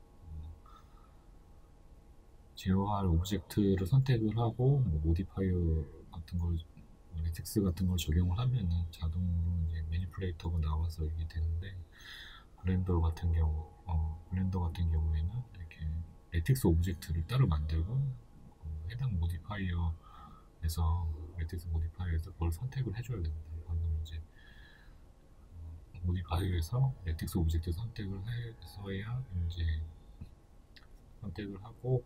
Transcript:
제어할 오브젝트를 선택을 하고 뭐 모디파이어 같은 걸 레텍스 같은 걸 적용을 하면은 자동으로 이제 매니플레이터가 나와서 이게 되는데 블렌더 같은 경우에는 이렇게 레텍스 오브젝트를 따로 만들고 해당 모디파이어에서 레텍스 모디파이어에서 그걸 선택을 해줘야 됩니다. 방금 이제 모디파이어에서 레텍스 오브젝트 선택을 해서야 이제 선택을 하고